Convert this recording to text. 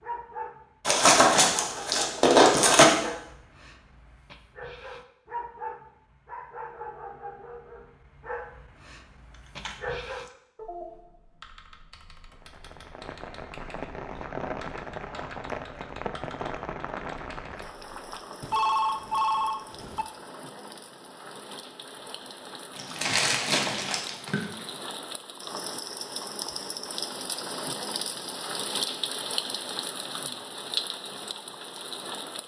(no speech)